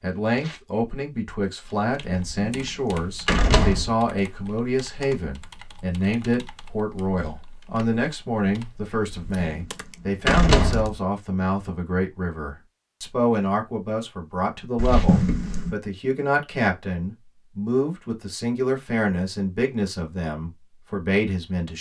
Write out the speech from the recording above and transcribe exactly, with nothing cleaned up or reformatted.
At length, opening betwixt flat and sandy shores, they saw a commodious haven, and named it Port Royal. On the next morning, the first of May, they found themselves off the mouth of a great river. Spo and arquebus were brought to the level, but the Huguenot captain, moved with the singular fairness and bigness of them, forbade his men to